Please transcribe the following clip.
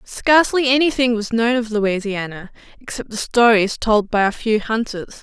Scarcely anything was known of Louisiana, except the stories told by a few hunters.